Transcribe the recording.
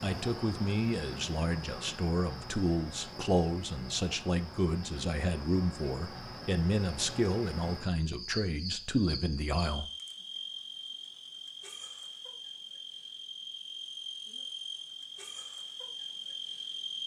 I took with me as large a store of tools, clothes, and such like goods as I had room for, and men of skill in all kinds of trades to live in the isle.